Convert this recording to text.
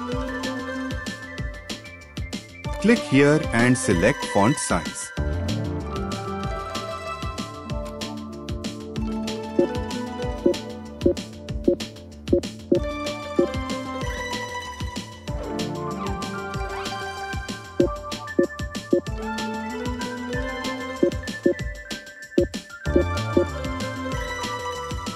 Click here and select font size.